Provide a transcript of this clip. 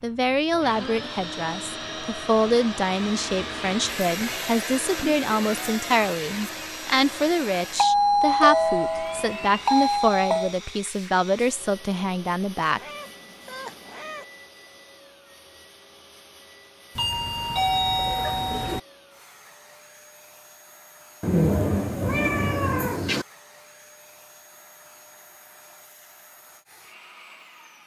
The very elaborate headdress, the folded diamond-shaped French hood, has disappeared almost entirely, and for the rich, the half-hoop, set back from the forehead with a piece of velvet or silk to hang down the back.